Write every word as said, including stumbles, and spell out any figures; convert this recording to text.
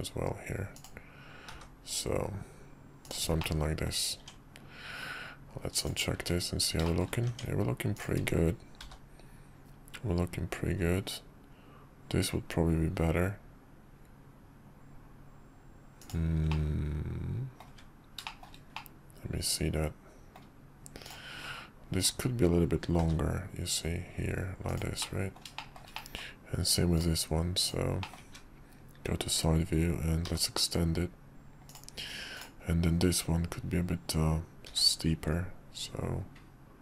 as well here. So something like this. Let's uncheck this and see how we're looking. Yeah, we're looking pretty good. We're looking pretty good. This would probably be better. Hmm. Let me see that. This could be a little bit longer, you see, here, like this, right? And same with this one, so go to side view and let's extend it. And then this one could be a bit uh, steeper, so